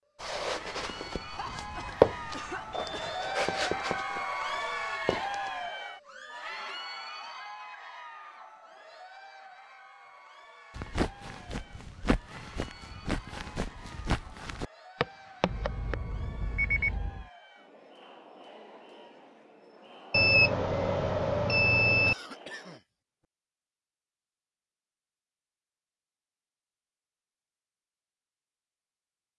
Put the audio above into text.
(no speech)